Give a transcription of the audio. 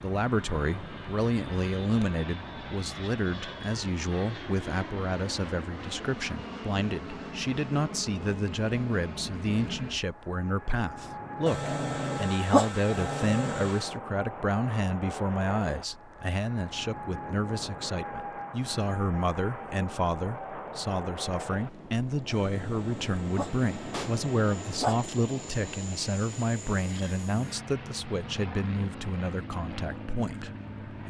The laboratory, brilliantly illuminated, was littered, as usual, with apparatus of every description. Blinded, she did not see that the jutting ribs of the ancient ship were in her path. "Look," and he held out a thin, aristocratic brown hand before my eyes, a hand that shook with nervous excitement. "You saw her mother and father, saw their suffering, and the joy her return would bring." Was aware of the soft little tick in the center of my brain that announced that the switch had been moved to another contact point.